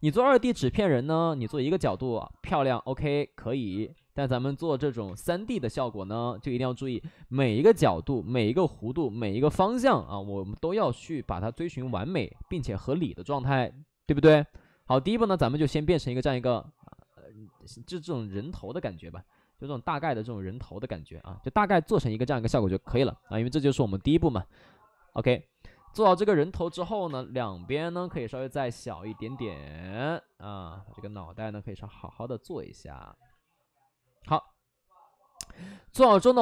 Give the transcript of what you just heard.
你做2D 纸片人呢，你做一个角度漂亮 ，OK 可以。但咱们做这种3D 的效果呢，就一定要注意每一个角度、每一个弧度、每一个方向啊，我们都要去把它追寻完美并且合理的状态，对不对？好，第一步呢，咱们就先变成一个这样一个，就这种人头的感觉吧。就这种大概的这种人头的感觉啊，就大概做成一个这样一个效果就可以了啊，因为这就是我们第一步嘛。OK， 做好这个人头之后呢，两边呢可以稍微再小一点点啊，这个脑袋呢可以好好的做一下。好，做好之后呢。